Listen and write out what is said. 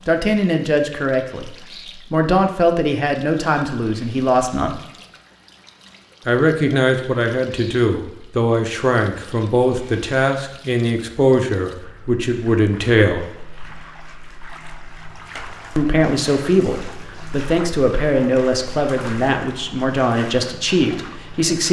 D'Artagnan had judged correctly. Mordaunt felt that he had no time to lose, and he lost none. I recognized what I had to do, though I shrank from both the task and the exposure which it would entail. Apparently so feeble, but thanks to a parry no less clever than that which Mordaunt had just achieved, he succeeded